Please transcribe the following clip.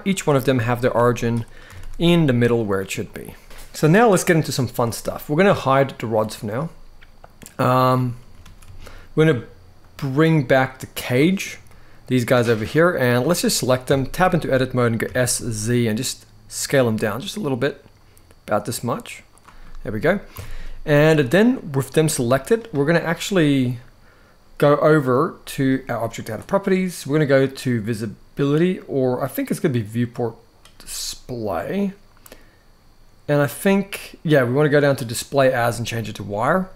Each one of them have their origin in the middle where it should be. So now let's get into some fun stuff. We're gonna hide the rods for now. We're gonna bring back the cage, these guys over here, and let's just select them, tap into edit mode and go SZ and just scale them down just a little bit, about this much. There we go. And then with them selected, we're gonna actually go over to our object out of properties. We're gonna go to visibility, or I think it's gonna be viewport display. And I think, yeah, we wanna go down to display as and change it to wire.